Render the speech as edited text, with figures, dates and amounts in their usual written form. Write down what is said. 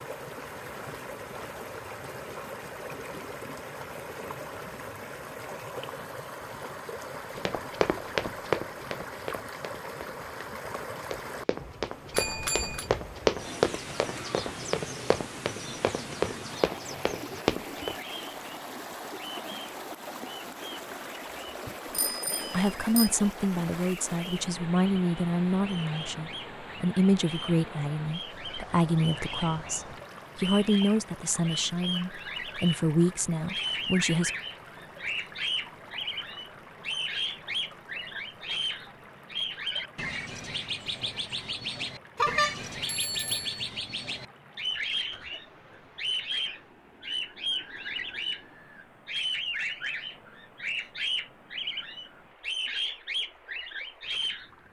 I have come on something by the roadside which has reminded me that I am not in motion, an image of a great agony, the agony of the cross. He hardly knows that the sun is shining, and for weeks now, when she has...